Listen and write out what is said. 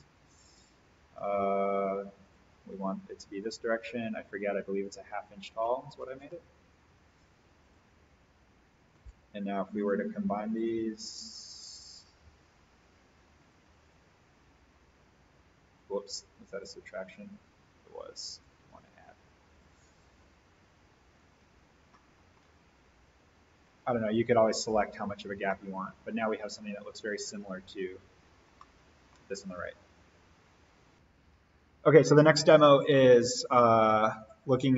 We want it to be this direction. I forget, I believe it's a 1/2 inch tall is what I made it. And now if we were to combine these, whoops, was that a subtraction? It was. I want to add. I don't know, you could always select how much of a gap you want, but now we have something that looks very similar to this on the right. Okay, so the next demo is looking